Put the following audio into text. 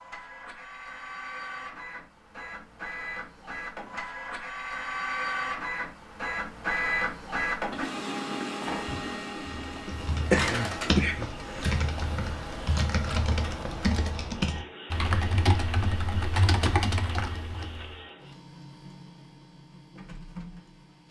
(no speech)